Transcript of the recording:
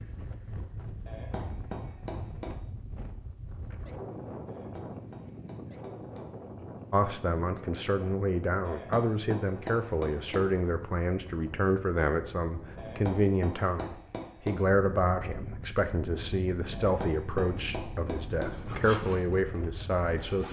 Tossed them unconcernedly down. Others hid them carefully, asserting their plans to return for them at some convenient time. He glared about him, expecting to see the stealthy approach of his death, carefully away from his side so that